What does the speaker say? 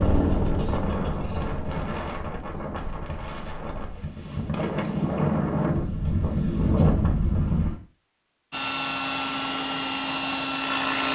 (no speech)